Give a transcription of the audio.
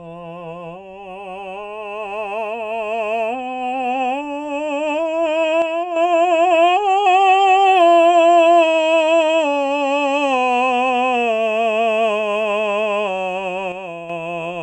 (no speech)